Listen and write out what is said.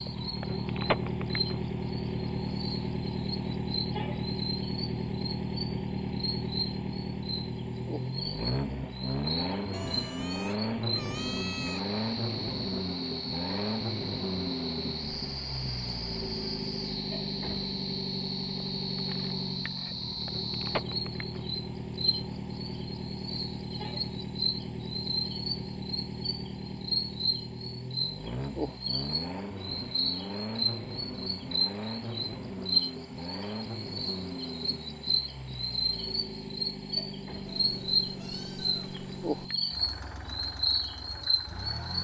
(no speech)